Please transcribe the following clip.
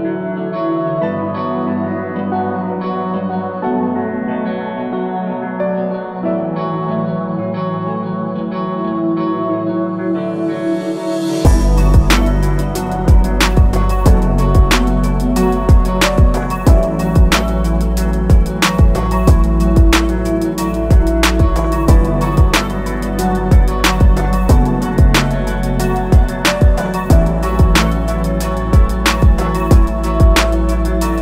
(no speech)